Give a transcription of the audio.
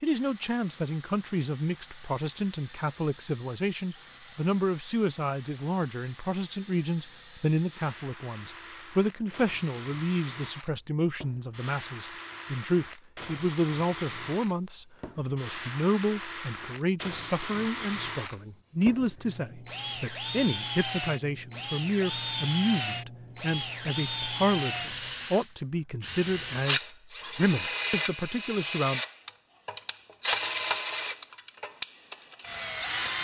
It is no chance that in countries of mixed Protestant and Catholic civilization the number of suicides is larger in Protestant regions than in the Catholic ones, where the confessional relieves the suppressed emotions of the masses. In truth, it was the result of 4 months of the most noble and courageous suffering and struggling. Needless to say that any hypnotization for mere amusement and as a parlor trick ought to be considered as criminal. It's the particular surroundings